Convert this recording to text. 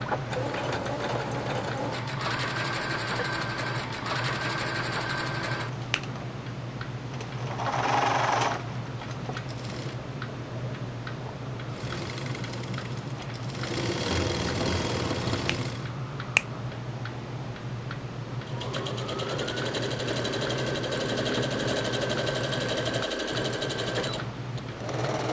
(no speech)